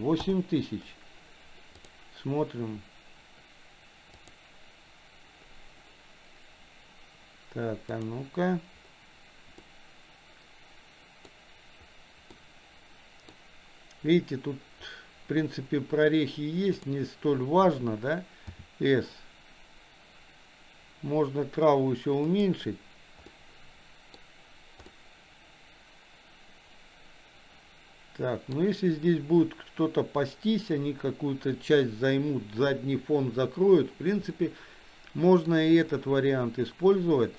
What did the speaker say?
8000. Смотрим. Так, а ну-ка. Видите, тут в принципе прорехи есть, не столь важно, да? S. Можно траву еще уменьшить. Так, ну если здесь будет кто-то пастись, они какую-то часть займут, задний фон закроют, в принципе, можно и этот вариант использовать.